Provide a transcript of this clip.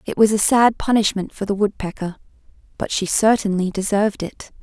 It was a sad punishment for the woodpecker, but she certainly deserved it.